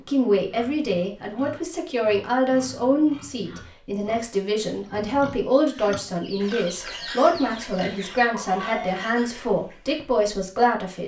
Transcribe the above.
Making way every day, and what with securing Alda's own seat in the next division and helping old Dodgson in this, Lord Maxwell and his grandson had their hands full. Dick Boyce was glad of it.